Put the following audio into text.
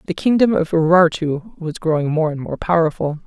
The kingdom of Urartu was growing more and more powerful.